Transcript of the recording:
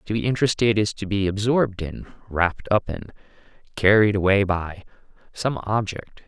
To be interested is to be absorbed in, wrapped up in, carried away by some object,